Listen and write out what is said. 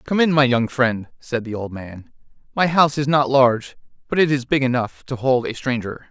"Come in, my young friend," said the old man. "My house is not large, but it is big enough to hold a stranger."